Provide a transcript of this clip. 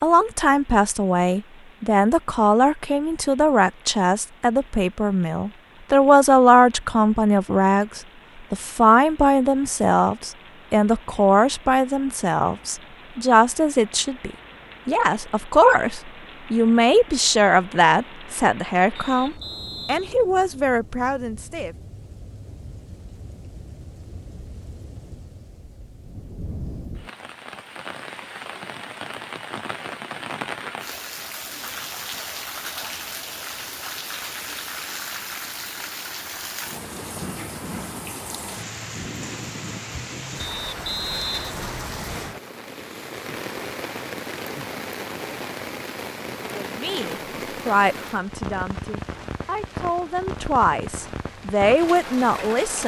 A long time passed away. Then the caller came into the rag chest at the paper mill. There was a large company of rags, the fine by themselves, and the coarse by themselves, just as it should be. "Yes, of course. You may be sure of that," said the hair comb. And he was very proud and stiff. cried Humpty Dumpty. "I told them twice. They would not listen.